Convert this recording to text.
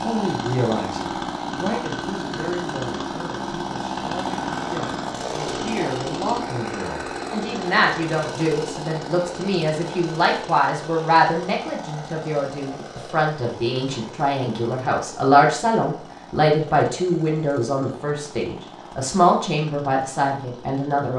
fully realizing right at this very moment, here the locker door. And even that you don't do, so then it looks to me as if you likewise were rather negligent of your duty. The front of the ancient triangular house, a large salon, lighted by 2 windows on the first stage, a small chamber by the side of it, and another